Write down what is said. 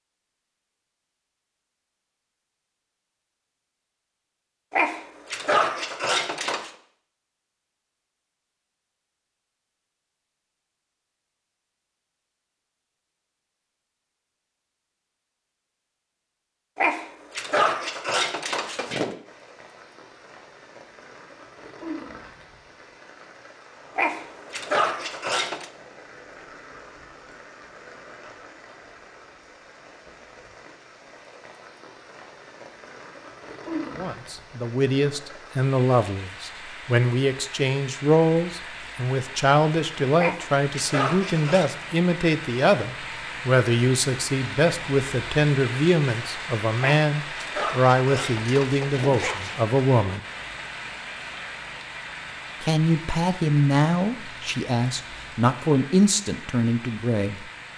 Once the wittiest and the loveliest, when we exchanged roles, and with childish delight tried to see who can best imitate the other, whether you succeed best with the tender vehemence of a man, or I with the yielding devotion of a woman. "Can you pat him now?" she asked, not for an instant turning to Greg.